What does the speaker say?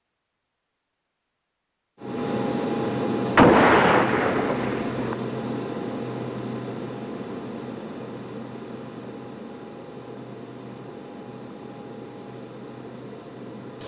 (no speech)